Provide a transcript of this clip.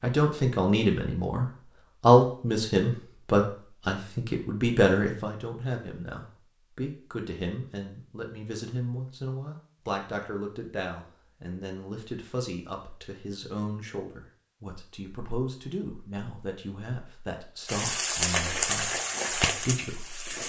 I don't think I'll need him any more. I'll miss him, but I think it would be better if I don't have him now. Be good to him, and let me visit him once in a while." Black Doctor looked at Dal, and then lifted Fuzzy up to his own shoulder. "What do you propose to do, now that you have that star on your heart? Did you?"